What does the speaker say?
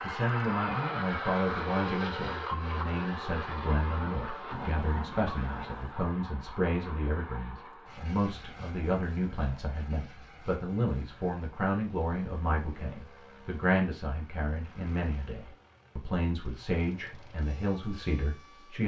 Descending the mountain, I followed the winding into the main central glen on the north, gathering specimens of the cones and sprays of the evergreens and most of the other new plants I had met. But the lilies formed the crowning glory of my bouquet, the grandest I had carried in many a day. The plains with sage and the hills with cedar she